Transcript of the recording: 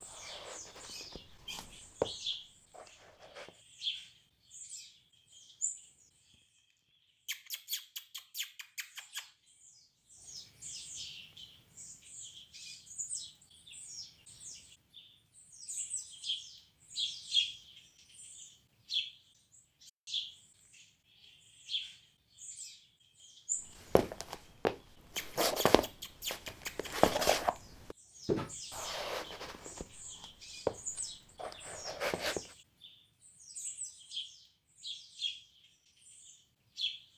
(no speech)